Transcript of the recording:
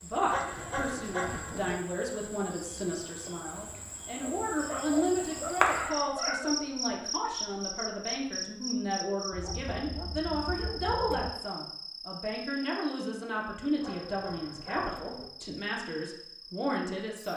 But, pursued Danglars with one of his sinister smiles, an order for unlimited credit calls for something like caution on the part of the banker to whom that order is given, then offer him double that sum. A banker never loses an opportunity of doubling his capital. Masters, warranted as such.